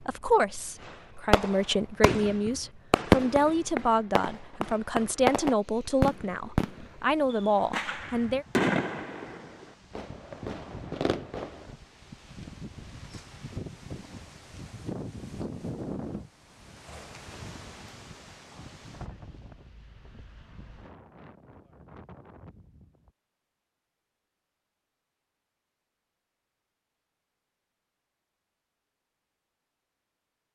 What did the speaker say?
"Of course," cried the merchant, greatly amused. "From Delhi to Baghdad, and from Constantinople to Lucknow. I know them all, and they're..."